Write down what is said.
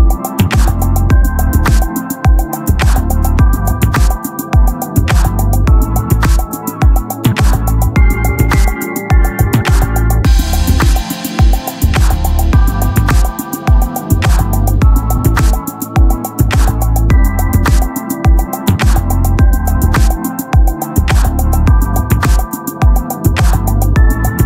(no speech)